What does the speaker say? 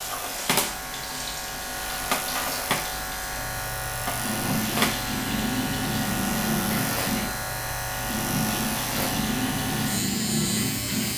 (no speech)